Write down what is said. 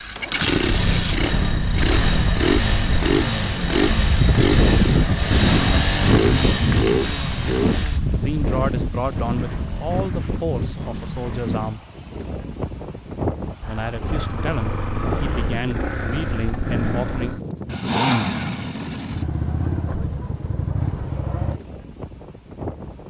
The beam rod is brought down with all the force of a soldier's arm. When I refused to tell him, he began wheedling and offering.